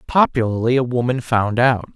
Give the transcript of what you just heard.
Popularly, a woman found out.